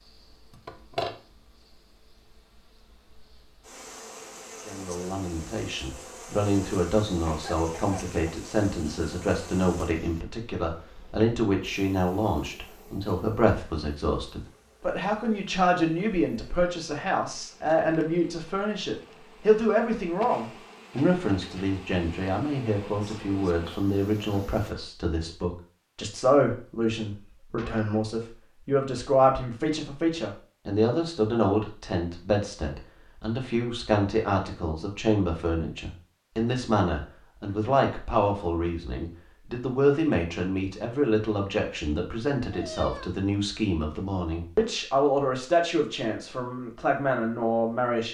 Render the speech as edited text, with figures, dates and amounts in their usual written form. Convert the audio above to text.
General lamentation, running through a dozen or so of complicated sentences addressed to nobody in particular, and into which she now launched until her breath was exhausted. But how can you charge a Nubian to purchase a house and a mute to furnish it? He'll do everything wrong. In reference to these gentry, I may here quote a few words from the original preface to this book. Just so, Lucian, returned Morcerf. You have described him feature for feature. In the other stood an old tent bedstead, and a few scanty articles of chamber furniture. In this manner, and with like powerful reasoning, did the worthy matron meet every little objection that presented itself to the new scheme of the morning. Which I will order a statue of Chance from Clackmannan or Marish